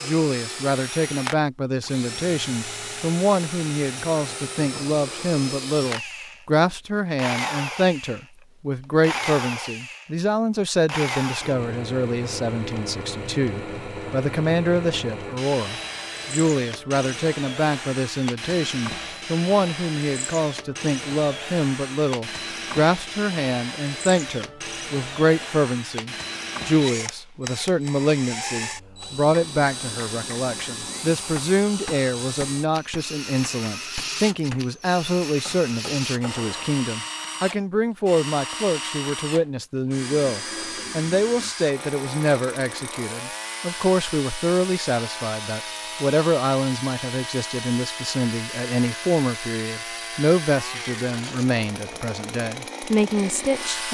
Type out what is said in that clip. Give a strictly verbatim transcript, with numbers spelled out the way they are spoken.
Julius, rather taken aback by this invitation from one whom he had cause to think loved him but little, grasped her hand and thanked her with great fervency. These islands are said to have been discovered as early as seventeen sixty-two by the commander of the ship Aurora. Julius, rather taken aback by this invitation from one whom he had cause to think loved him but little, grasped her hand and thanked her with great fervency. Julius, with a certain malignancy, brought it back to her recollection. This presumed heir was obnoxious and insolent, thinking he was absolutely certain of entering into his kingdom. I can bring forward my clerks who were to witness the new will, and they will state that it was never executed. Of course, we were thoroughly satisfied that, whatever islands might have existed in this vicinity at any former period, no vestige of them remained at the present day. Making a stitch